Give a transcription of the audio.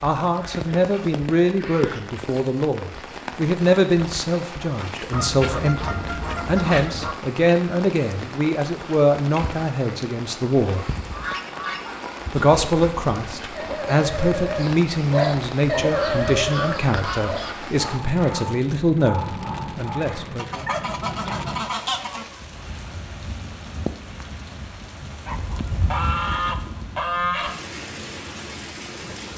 Our hearts have never been really broken before the Lord. We have never been self-judged and self-emptied, and hence, again and again, we, as it were, knock our heads against the wall. The gospel of Christ, as perfectly meeting man's nature, condition and character, is comparatively little known and less proclaimed.